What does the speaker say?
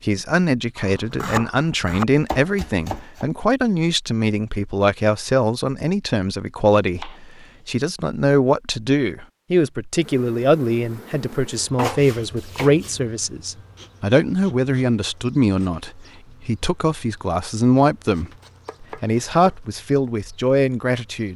He's uneducated and untrained in everything, and quite unused to meeting people like ourselves on any terms of equality. She does not know what to do. He was particularly ugly and had to purchase small favours with great services. I don't know whether he understood me or not. He took off his glasses and wiped them, and his heart was filled with joy and gratitude.